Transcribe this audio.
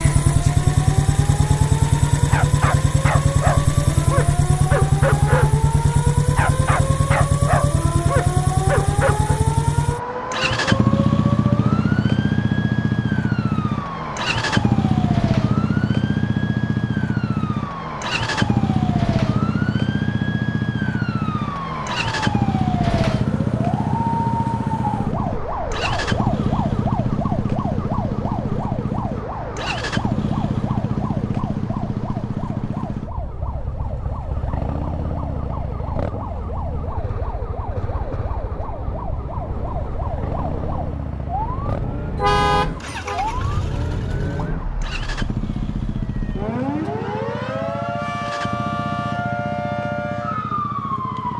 (no speech)